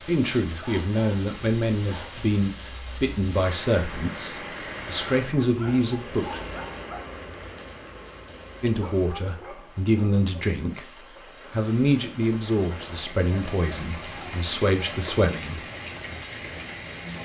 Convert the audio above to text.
In truth, we have known that when men have been bitten by serpents, the scrapings of leaves of book into water and given them to drink have immediately absorbed the spreading poison and assuaged the swelling.